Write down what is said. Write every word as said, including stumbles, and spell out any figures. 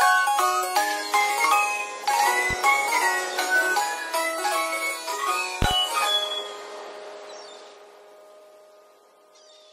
(no speech)